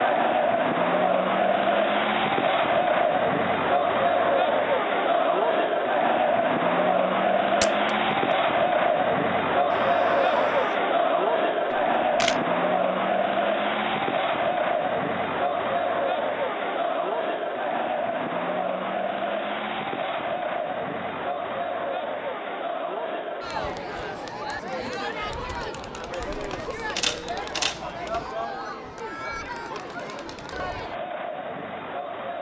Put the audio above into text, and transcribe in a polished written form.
(no speech)